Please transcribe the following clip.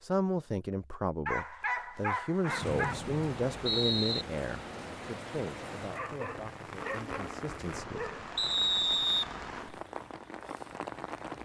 Some will think it improbable that a human soul swinging desperately in mid-air could think about philosophical inconsistencies.